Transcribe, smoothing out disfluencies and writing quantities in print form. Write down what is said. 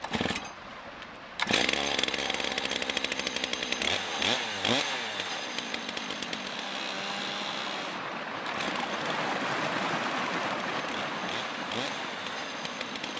(no speech)